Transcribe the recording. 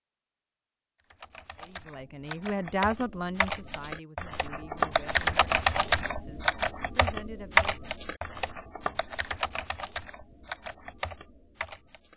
Lady Blakeney, who had dazzled London society with her beauty, her wit, and her successes, presented a very